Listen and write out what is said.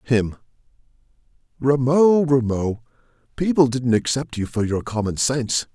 Him. Rameau, Rameau, people didn't accept you for your common sense.